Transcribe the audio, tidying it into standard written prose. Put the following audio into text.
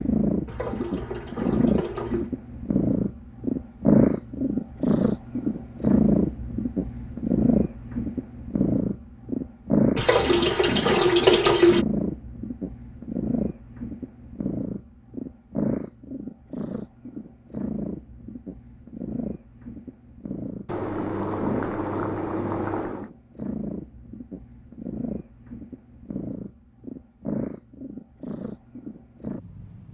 (no speech)